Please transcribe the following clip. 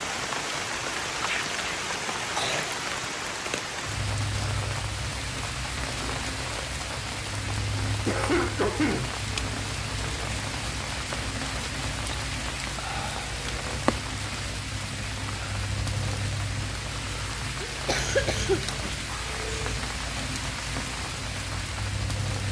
(no speech)